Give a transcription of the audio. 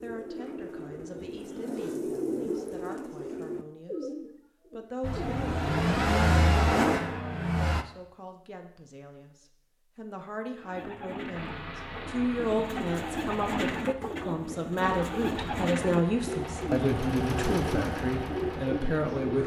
There are tender kinds of the East Indian families that are quite harmonious, but those so-called Ghent azaleas, and the hardy hybrid rhododendrons. 2-year-old plants come up with thick clumps of matted root that is now useless. I lived in the tool factory, and apparently with